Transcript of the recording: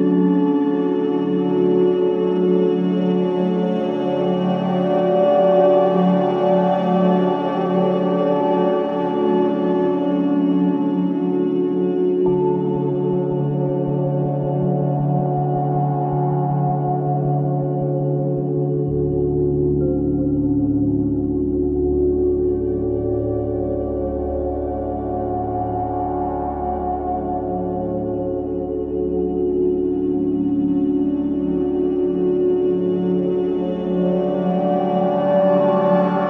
(no speech)